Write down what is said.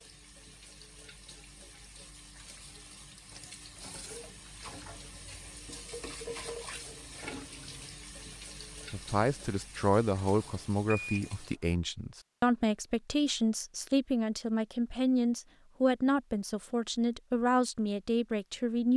Suffice to destroy the whole cosmography of the ancients. Beyond my expectations, sleeping until my companions, who had not been so fortunate, aroused me at daybreak to renew